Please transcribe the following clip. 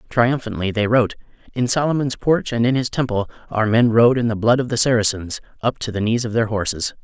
Triumphantly they wrote, "In Solomon's porch and in his temple our men rode in the blood of the Saracens, up to the knees of their horses."